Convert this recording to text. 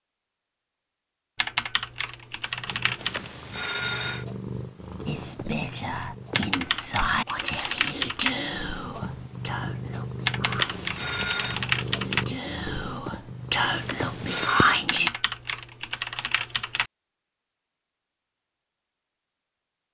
is better inside. Whatever you do, don't look behind you. Don't look behind you.